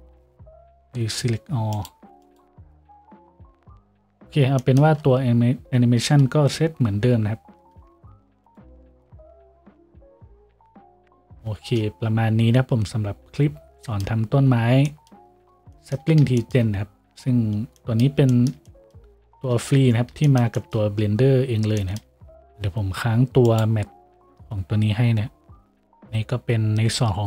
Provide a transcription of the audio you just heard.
select all โอเคเอาเป็นว่าตัว animation ก็เซตเหมือนเดิมนะครับโอเคประมาณนี้นะผมสำหรับคลิปสอนทำต้นไม้ sapling T-Gen นะครับซึ่งตัวนี้เป็นตัวฟรีนะครับที่มากับตัว Blender เองเลยนะครับเดี๋ยวผมค้างตัวแมทของตัวนี้ให้เนี่ยนี่ก็เป็นในส่วนของ